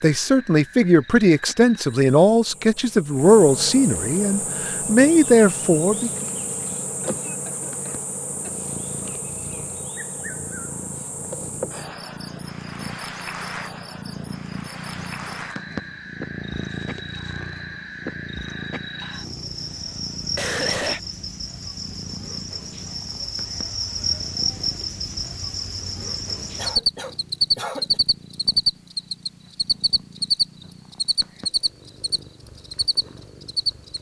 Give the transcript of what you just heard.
They certainly figure pretty extensively in all sketches of rural scenery, and may therefore be...